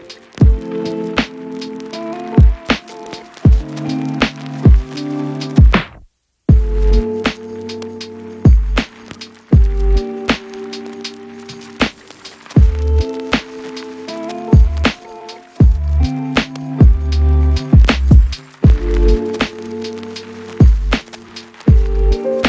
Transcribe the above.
(no speech)